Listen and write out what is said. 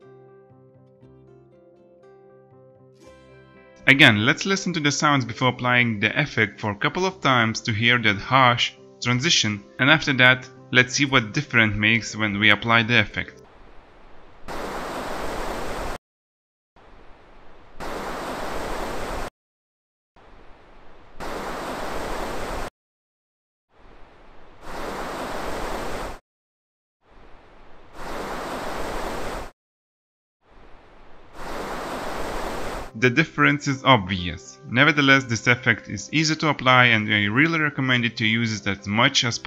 Again, let's listen to the sounds before applying the effect for a couple of times to hear that harsh transition, and after that, let's see what difference makes when we apply the effect. The difference is obvious. Nevertheless, this effect is easy to apply and I really recommend it to use it as much as possible.